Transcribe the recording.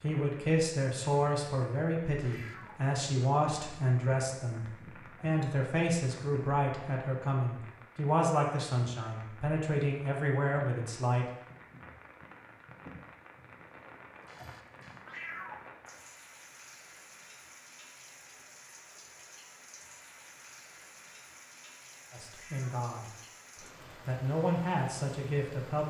He would kiss their sores for very pity as she washed and dressed them, and their faces grew bright at her coming. She was like the sunshine, penetrating everywhere with its light. In God, that no one had such a gift of help